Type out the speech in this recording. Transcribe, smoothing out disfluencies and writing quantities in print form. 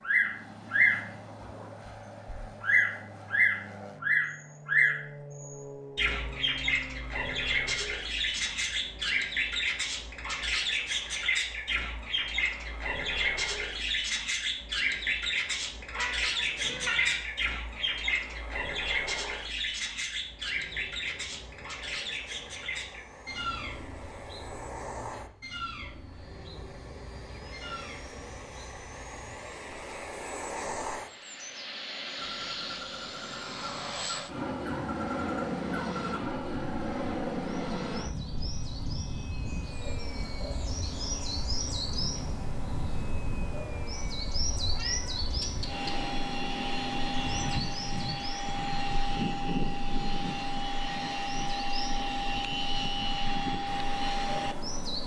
(no speech)